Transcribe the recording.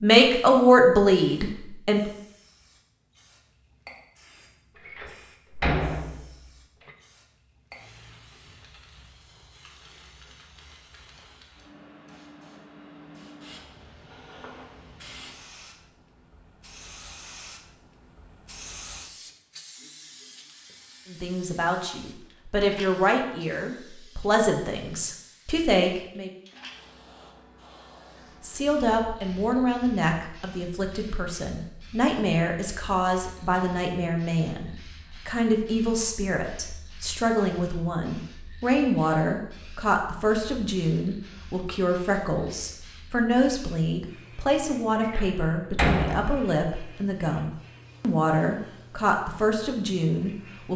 Make a wart bleed and things about you, but if your right ear, pleasant things. Toothache may be sealed up and worn around the neck of the afflicted person. Nightmare is caused by the nightmare man, a kind of evil spirit struggling with one. Rainwater caught the 1st of June will cure freckles. For nosebleed, place a wad of paper between the upper lip and the gum. Rainwater caught the 1st of June